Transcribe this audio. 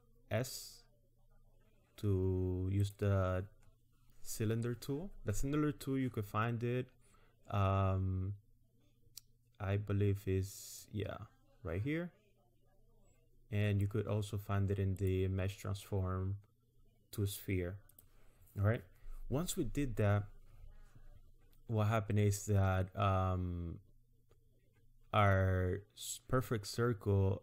S to use the cylinder tool. The cylinder tool, you can find it, I believe is, yeah, right here. And you could also find it in the mesh transform to sphere. All right, once we did that, what happened is that our perfect circle